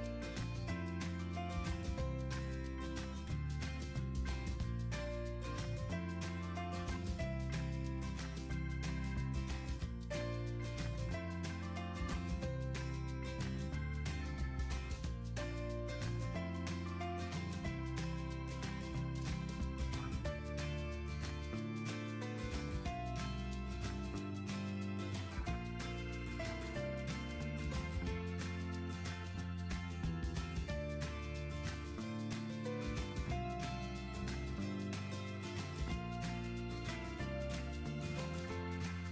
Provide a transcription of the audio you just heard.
(no speech)